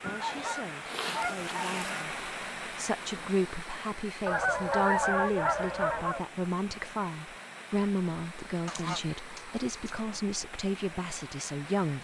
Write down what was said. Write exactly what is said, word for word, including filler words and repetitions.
While she sewed, she played around her. Such a group of happy faces and dancing limbs lit up by that romantic fire. Grandmama, the girl ventured, it is because Miss Octavia Bassett is so young